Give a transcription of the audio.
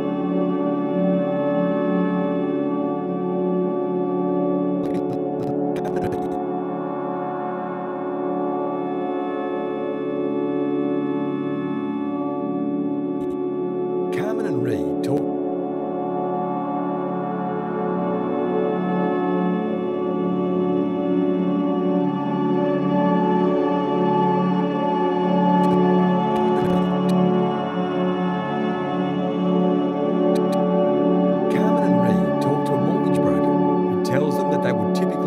Carmen and Reed talk.